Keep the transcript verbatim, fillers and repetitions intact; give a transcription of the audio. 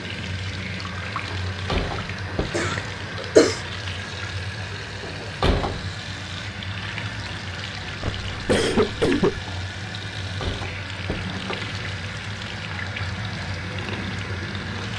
(no speech)